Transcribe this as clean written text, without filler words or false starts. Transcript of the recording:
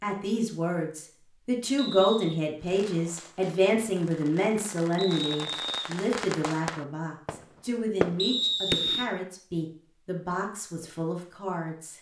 At these words, the two golden-haired pages, advancing with immense solemnity, lifted the lacquer box to within reach of the parrot's beak. The box was full of cards.